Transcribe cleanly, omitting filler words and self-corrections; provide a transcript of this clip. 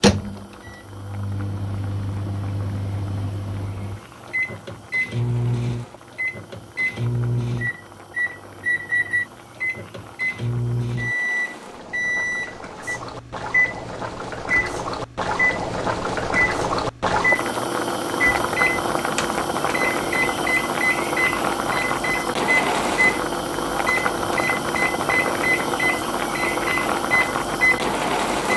(no speech)